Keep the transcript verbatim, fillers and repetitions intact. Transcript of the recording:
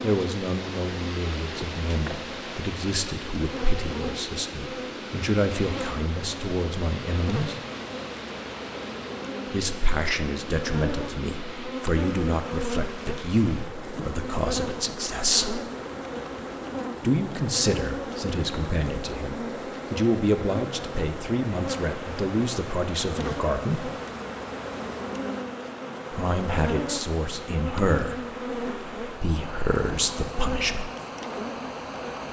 There was none among the myriads of men that existed who would pity or assist me, and should I feel kindness towards my enemies? This passion is detrimental to me, for you do not reflect that you are the cause of its success. Do you consider, said his companion to him, that you will be obliged to pay three months' rent and to lose the produce of your garden? Crime had its source in her. Be hers the punishment.